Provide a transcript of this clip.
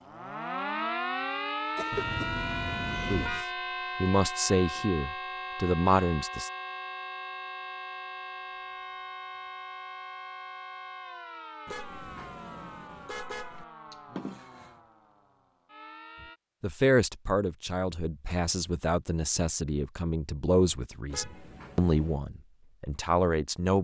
Booth, you must say here, to the moderns this. The fairest part of childhood passes without the necessity of coming to blows with reason. Only one, and tolerates no